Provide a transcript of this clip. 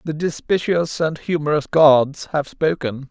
The dispiteous and humorous gods have spoken.